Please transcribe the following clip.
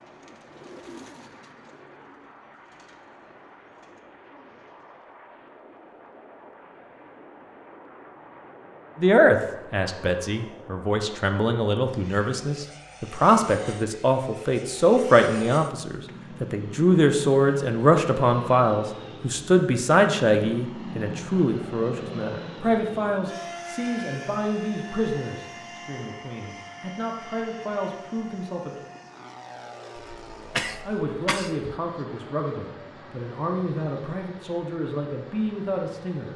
The Earth? Asked Betsy, her voice trembling a little through nervousness. The prospect of this awful fate so frightened the officers that they drew their swords and rushed upon Files, who stood beside Shaggy in a truly ferocious manner. "Private Files, seize and bind these prisoners," screamed the Queen. "Had not Private Files proved himself I would gladly have conquered this Ruggedo, but an army without a private soldier is like a bee without a stinger.